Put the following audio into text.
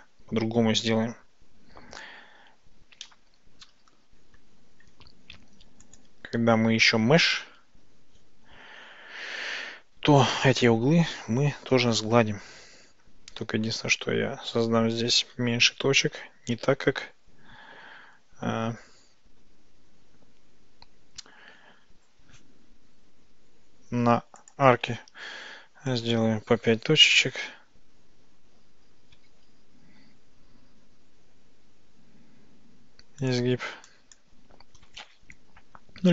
по-другому сделаем. Когда мы еще mesh, то эти углы мы тоже сгладим. Только единственное, что я создам здесь меньше точек, не так как на арке. Сделаем по 5 точечек. Изгиб.